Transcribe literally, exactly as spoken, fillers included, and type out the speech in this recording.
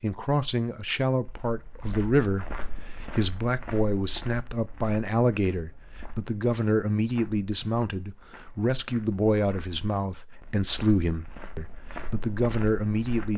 In crossing a shallow part of the river, his black boy was snapped up by an alligator, but the governor immediately dismounted, rescued the boy out of his mouth, and slew him. But the governor immediately